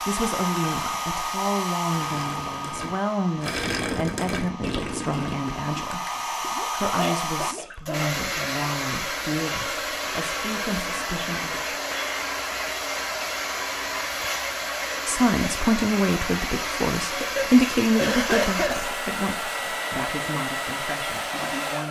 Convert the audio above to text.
This was only a tall, long woman, well-knit and evidently strong and agile. Her eyes were splendid, round, fearless, as free from suspicion as signs pointing away toward the big forest, indicating that it was the best at once. That is not a confession.